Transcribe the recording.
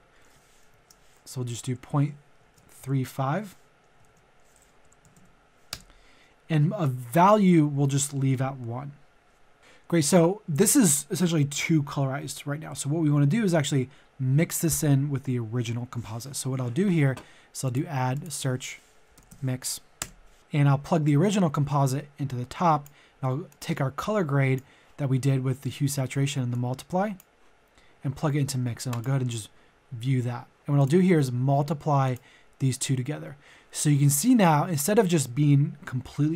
So we'll just do 0.35. And a value we'll just leave at 1. Great, so this is essentially too colorized right now. So what we want to do is actually mix this in with the original composite. So what I'll do here is I'll do add, search, mix, and I'll plug the original composite into the top. I'll take our color grade that we did with the hue saturation and the multiply and plug it into mix. And I'll go ahead and just view that. And what I'll do here is multiply these two together. So you can see now, instead of just being completely